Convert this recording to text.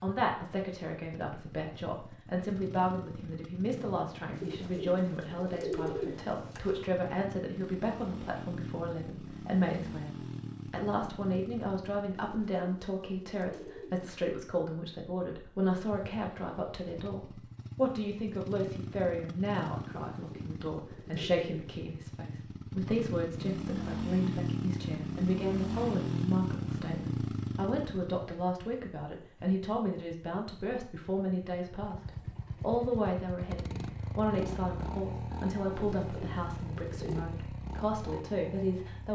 On that the secretary gave it up as a bad job, and simply bargained with him that if he missed the last train he should rejoin him at Halliday's private hotel, to which Drebber answered that he would be back on the platform before 11, and made his way up. At last one evening I was driving up and down Torquay Terrace, as the street was called in which they boarded, when I saw a cab drive up to their door. "What do you think of Lucy Ferrier now?" I cried, locking the door, and shaking the key in his face. With these words Jefferson Hope leaned back in his chair and began the following remarkable statement. "I went to a doctor last week about it, and he told me that it is bound to burst before many days passed." All the way they were ahead of me, one on each side of the horse, until I pulled up at the house in the Brixton Road. Costly too, that is, they